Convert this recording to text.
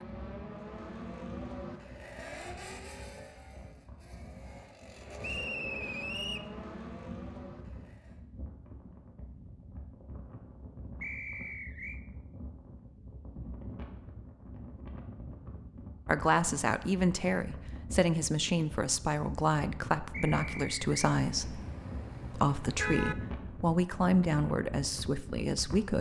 Our glasses out, even Terry, setting his machine for a spiral glide, clapped binoculars to his eyes. Off the tree, while we climbed downward as swiftly as we could.